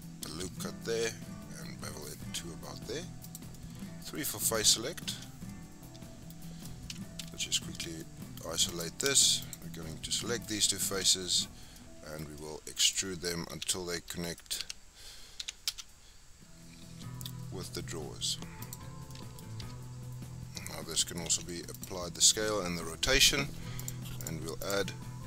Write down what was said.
a loop cut there and bevel it to about there. 3 for face select. Let's just quickly isolate this. We're going to select these 2 faces and we will extrude them until they connect with the drawers. Now this can also be applied the scale and the rotation, and we'll add